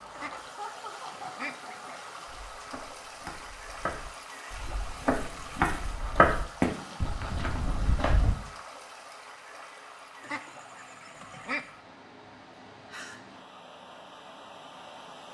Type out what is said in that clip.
(no speech)